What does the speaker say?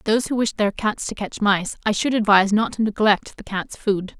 Those who wish their cats to catch mice, I should advise not to neglect the cat's food.